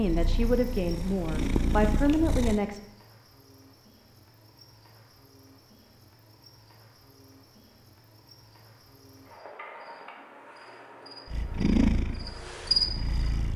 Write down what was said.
that she would have gained more by permanently annexing.